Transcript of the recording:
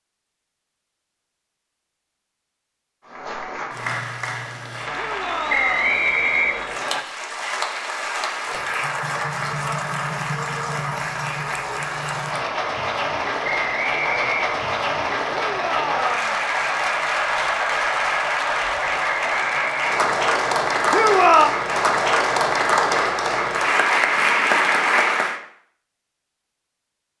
(no speech)